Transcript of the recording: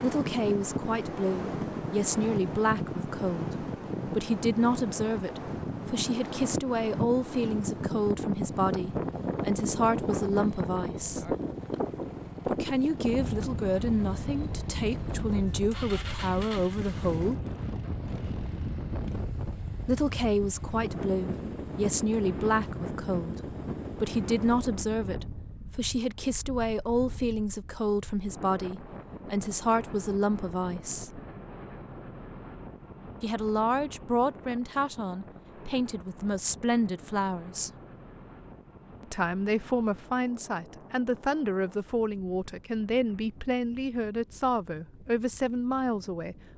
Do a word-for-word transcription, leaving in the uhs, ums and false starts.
Little Kay was quite blue, yes, nearly black with cold, but he did not observe it, for she had kissed away all feelings of cold from his body, and his heart was a lump of ice. "But can you give little Gerda nothing to take which will endue her with power over the whole?" Little Kay was quite blue, yes, nearly black with cold, but he did not observe it, for she had kissed away all feelings of cold from his body, and his heart was a lump of ice. She had a large, broad-brimmed hat on, painted with the most splendid flowers. Time they form a fine sight, and the thunder of the falling water can then be plainly heard at Tsavo, over seven miles away,